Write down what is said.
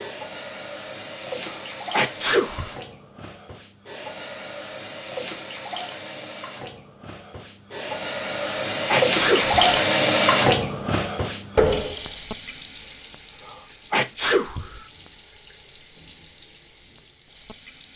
(no speech)